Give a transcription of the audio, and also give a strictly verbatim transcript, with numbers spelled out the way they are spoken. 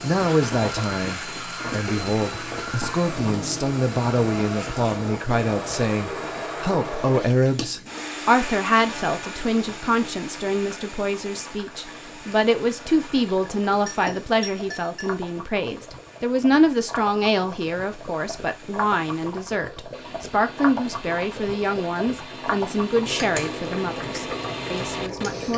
Now is thy time." And behold, a scorpion stung the Badawi in the palm, and he cried out, saying, "Help, O Arabs!" Arthur had felt a twinge of conscience during Mister Poyser's speech, but it was too feeble to nullify the pleasure he felt in being praised. There was none of the strong ale here, of course, but wine and dessert, sparkling gooseberry for the young ones, and some good sherry for the mothers. Grace was much more